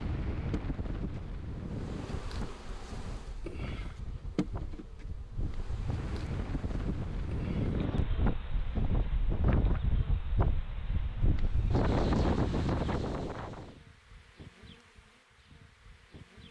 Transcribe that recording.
(no speech)